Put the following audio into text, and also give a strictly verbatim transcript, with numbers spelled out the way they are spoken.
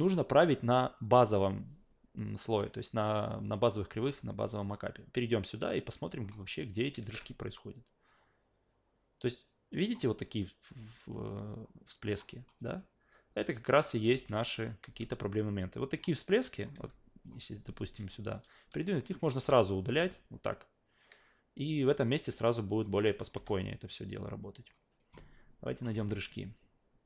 нужно править на базовом слое, то есть на, на базовых кривых, на базовом макапе. Перейдем сюда и посмотрим вообще, где эти движки происходят. То есть, видите, вот такие всплески, да? Это как раз и есть наши какие-то проблемные моменты. Вот такие всплески, вот, если, допустим, сюда придвинуть, их можно сразу удалять, вот так. И в этом месте сразу будет более поспокойнее это все дело работать. Давайте найдем движки.